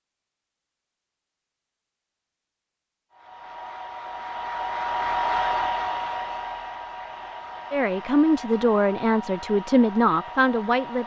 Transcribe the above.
Harry, coming to the door in answer to a timid knock, found a white-lipped